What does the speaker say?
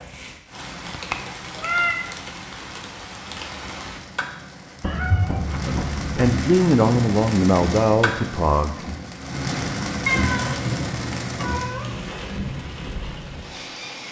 And ding-dong along the Maldau to Prague.